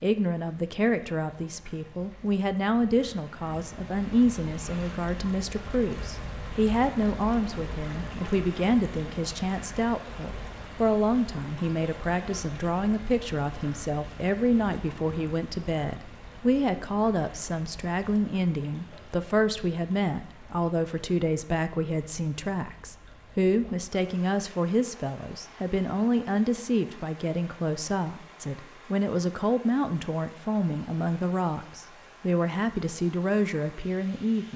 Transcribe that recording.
Ignorant of the character of these people, we had now additional cause of uneasiness in regard to Mr. Preuss. He had no arms with him, and we began to think his chance doubtful. For a long time he made a practice of drawing a picture of himself every night before he went to bed. We had called up some straggling Indian, the first we had met, although for 2 days back we had seen tracks, who, mistaking us for his fellows, had been only undeceived by getting close up, when it was a cold mountain torrent foaming among the rocks. We were happy to see Derosier appear in the evening.